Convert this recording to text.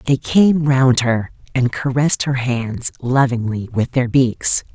They came round her and caressed her hands lovingly with their beaks.